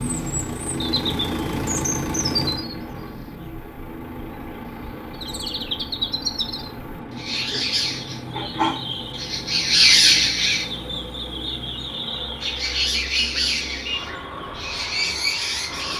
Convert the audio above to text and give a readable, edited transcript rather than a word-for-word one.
(no speech)